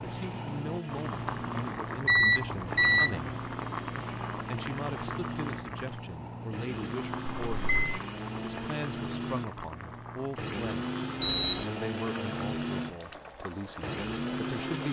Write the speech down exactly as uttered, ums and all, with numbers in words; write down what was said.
She no moment knew was in a condition of coming, and she might have slipped in a suggestion or laid a wish before him. His plans were sprung upon her full fledged, and they were unalterable to Lucy. That there should be